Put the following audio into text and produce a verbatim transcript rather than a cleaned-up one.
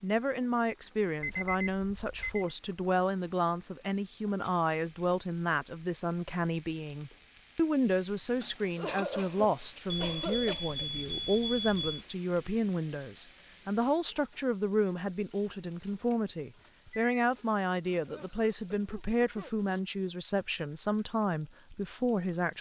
Never in my experience have I known such force to dwell in the glance of any human eye as dwelt in that of this uncanny being. The two windows were so screened as to have lost, from the interior point of view, all resemblance to European windows, and the whole structure of the room had been altered in conformity, bearing out my idea that the place had been prepared for Fu Manchu's reception some time before his actual arrival.